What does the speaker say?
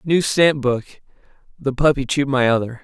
New scent book. The puppy chewed my other.